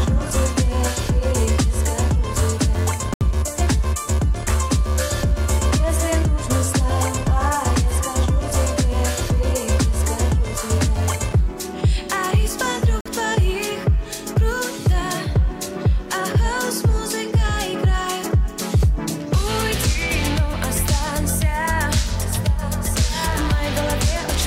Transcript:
(no speech)